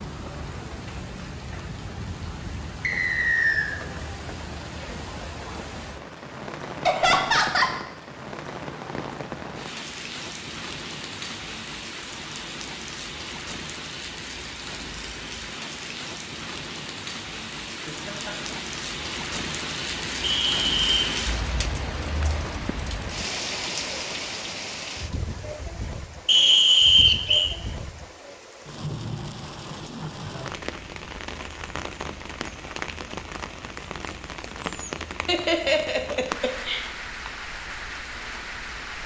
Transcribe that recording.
(no speech)